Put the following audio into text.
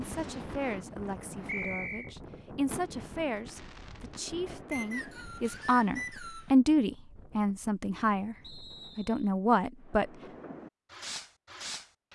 In such affairs, Alexei Fyodorovich, in such affairs, the chief thing is honor and duty and something higher. I don't know what, but